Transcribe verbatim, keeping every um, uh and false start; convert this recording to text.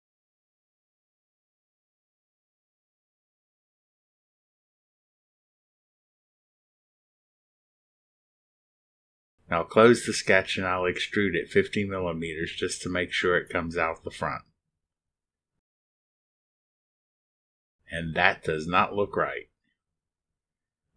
I'll close the sketch and I'll extrude it fifty millimeters just to make sure it comes out the front. And that does not look right.